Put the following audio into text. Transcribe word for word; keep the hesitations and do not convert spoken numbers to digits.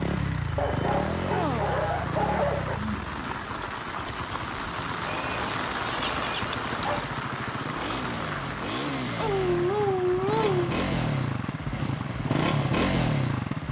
(no speech)